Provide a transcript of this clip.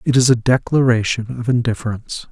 It is a declaration of indifference.